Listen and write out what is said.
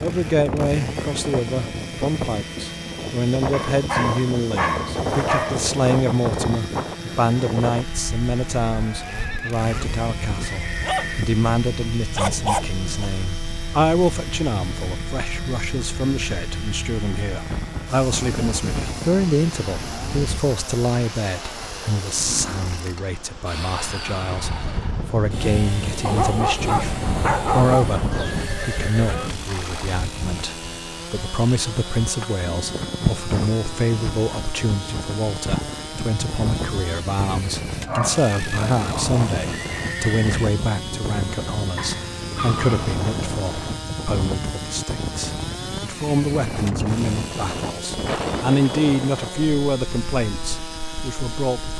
Over the gateway, across the river, from Pikes, were a number of heads and human limbs. Quick after the slaying of Mortimer, a band of knights and men-at-arms arrived at our castle and demanded admittance in the king's name. I will fetch an armful of fresh rushes from the shed and strew them here. I will sleep in the smithy. During the interval, he was forced to lie abed and was soundly rated by Master Giles for again getting into mischief. Moreover, he could not agree with the argument that the promise of the Prince of Wales offered a more favourable opportunity for Walter to enter upon a career of arms, and serve, perhaps, someday, to win his way back to rank and honours, and could have been looked for opponent with the States. He'd formed the weapons in the mimic battles, and indeed not a few were the complaints which were brought before